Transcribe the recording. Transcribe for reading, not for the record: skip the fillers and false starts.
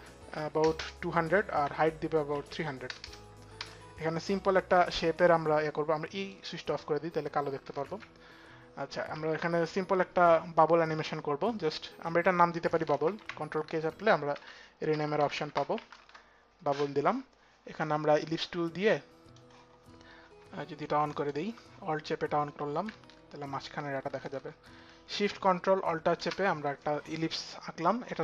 about 200 R height দিব about 300 এখানে simple একটা শেপের আমরা করব আমরা এই সুইচটা অফ করে দিই তাহলে কালো দেখতে পারবো আচ্ছা আমরা এখানে সিম্পল একটা বাবল অ্যানিমেশন করব জাস্ট আমরা এটার নাম দিতে পারি বাবল কন্ট্রোল কে চাপলে আমরা রিনেমের অপশন পাবো বাবল দিলাম এখানে আমরা ইলিপস টুল দিয়ে যদি এটা অন করে দেই অল্ট চেপে এটা অন করলাম তাহলে মাঝখানে এটা দেখা যাবে শিফট কন্ট্রোল অল্টার চেপে আমরা একটা ইলিপস আঁকলাম এটা